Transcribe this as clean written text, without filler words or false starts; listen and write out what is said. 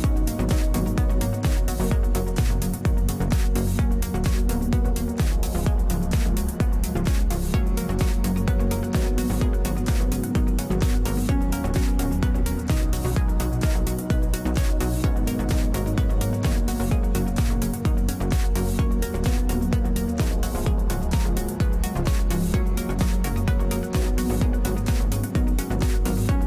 (no speech)